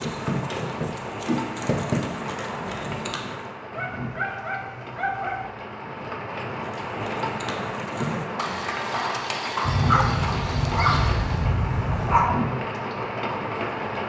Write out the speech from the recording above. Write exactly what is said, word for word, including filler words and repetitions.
(no speech)